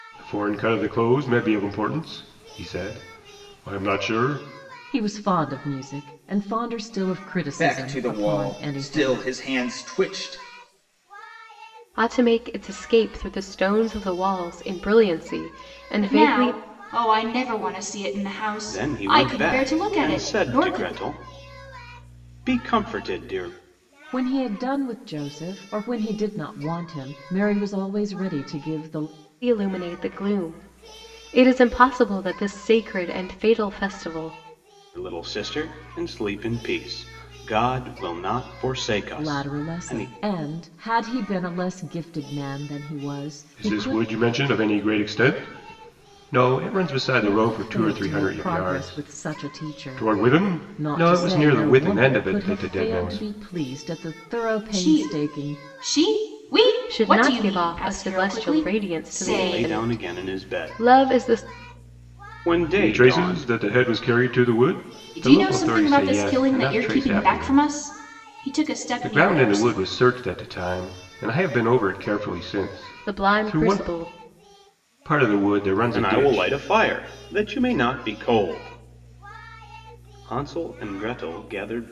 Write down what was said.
"The foreign cut of the clothes may be of importance," he said. "I am not sure." He was fond of music, and fonder still of criticism. Back to the wall. Still his hands twitched. Ought to make its escape through the stones of the walls in brilliancy, and vaguely... Now, oh, I never want to see it in the house. Then he went back to look at and said to Gretel, "Be comforted, dear." When he had done with Joseph, or when he did not want him, Mary was always ready to give the... illuminate the gloom. It is impossible that this sacred and fatal festival... Little sister, and sleep in peace. God will not forsake us. Latter lesson. And had he been a less gifted man than he was... Is this wood you mentioned of any great extent? No, it runs beside the road for 200 or 300 yards. With such a teacher. Toward Witham? No, it was near the Witham end of it that the dead man was. To be pleased at the thorough painstaking... We should not give off a celestial radiance to the infinite. Lay down again in his bed. Love is the... When day traces that the head was carried to the wood? Do you know something about this killing that you're keeping back from us? He took a step. The ground in the wood was searched at the time, and I have been over it carefully since. The blind crucible. Part of the wood there runs a ditch. And I will light a fire, that you may not be cold. Hansel and Gretel gathered